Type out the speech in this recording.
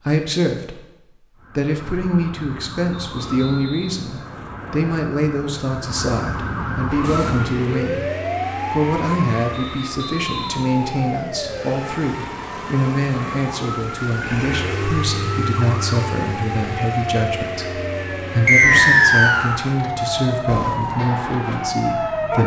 I observed that if putting me to expense was the only reason, they might lay those thoughts aside, and be welcome to the way, for what I had would be sufficient to maintain us all three in a manner answerable to our condition. A person who did not suffer under that heavy judgment, and ever since I have continued to serve God with more fervency than